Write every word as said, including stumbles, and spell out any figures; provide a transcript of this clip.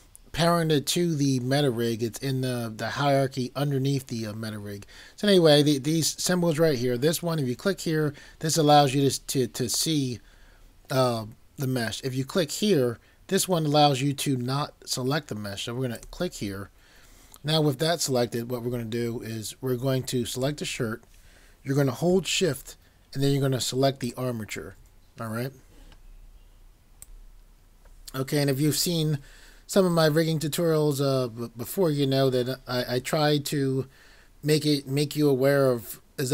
pairing it to the meta rig. It's in the, the hierarchy underneath the uh, meta rig. So anyway, the, these symbols right here, this one, if you click here, this allows you to, to, to see uh, the mesh. If you click here, this one allows you to not select the mesh. So we're going to click here. Now with that selected, what we're going to do is we're going to select the shirt. You're going to hold shift and then you're going to select the armature. All right. Okay, and if you've seen some of my rigging tutorials uh, before, you know that I, I try to make it make you aware of